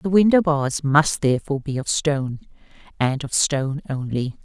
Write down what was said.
The window bars must therefore be of stone, and of stone only.